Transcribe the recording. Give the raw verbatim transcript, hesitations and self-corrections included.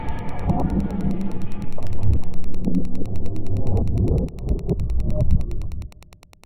(no speech)